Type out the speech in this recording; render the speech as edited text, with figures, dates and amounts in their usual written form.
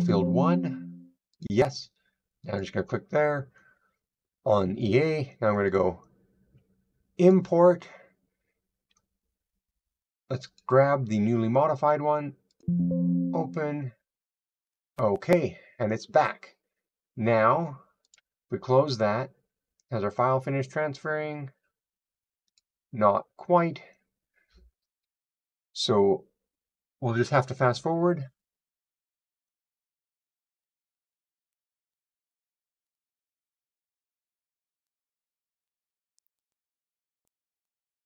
field 1, yes. Now I'm just going to click there on EA. Now I'm going to go import. Let's grab the newly modified one, open, okay, and it's back. Now, we close that. Has our file finished transferring? Not quite. So we'll just have to fast forward.